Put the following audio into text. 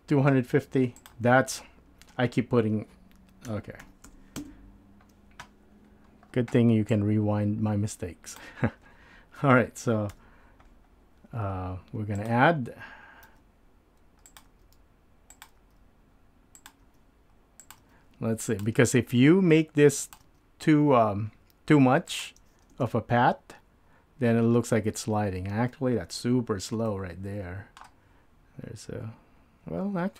250. That's, I keep putting, okay. Good thing you can rewind my mistakes. All right, so we're gonna add. Let's see, because if you make this too much of a path, then it looks like it's sliding. Actually, that's super slow right there. There's a, well,